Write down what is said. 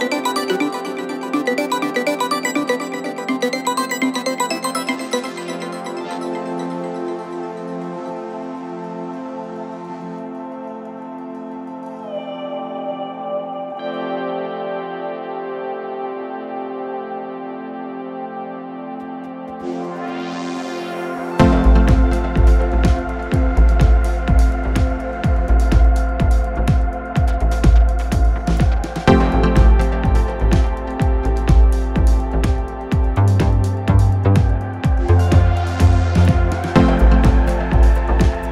(no speech)